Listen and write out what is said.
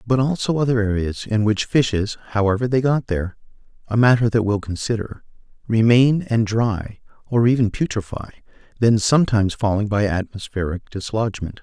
but also other areas in which fishes, however they got there, a matter that we'll consider, remain and dry or even putrefy, then sometimes falling by atmospheric dislodgement.